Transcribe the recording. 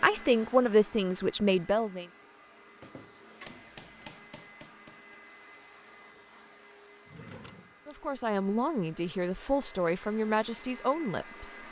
I think one of the things which made Belvane Of course I am longing to hear the full story from your Majesty's own lips.